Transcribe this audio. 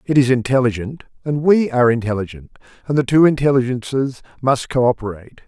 It is intelligent, and we are intelligent, and the two intelligences must cooperate.